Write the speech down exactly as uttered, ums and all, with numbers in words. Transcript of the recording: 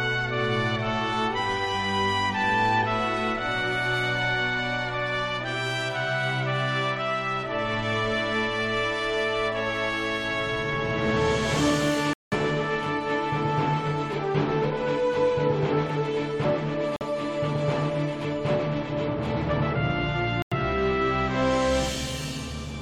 (no speech)